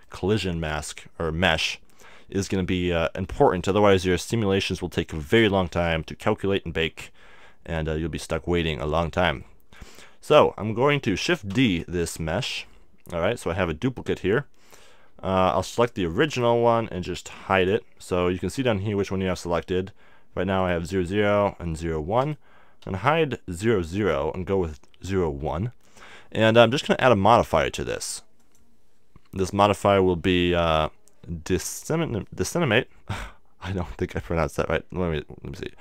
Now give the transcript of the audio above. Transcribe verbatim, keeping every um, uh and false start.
collision mask or mesh is going to be uh, important. Otherwise, your simulations will take a very long time to calculate and bake, and uh, you'll be stuck waiting a long time. So I'm going to Shift D this mesh. Alright, so I have a duplicate here. Uh, I'll select the original one and just hide it. So you can see down here which one you have selected. Right now I have zero, zero, and zero, one. And hide zero, zero and go with zero, one. And I'm just going to add a modifier to this. This modifier will be uh, disseminate. disseminate. I don't think I pronounced that right. Let me, let me see.